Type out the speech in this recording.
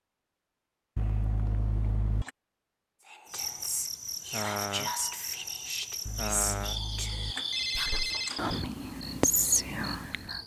You have just finished listening to Coming soon.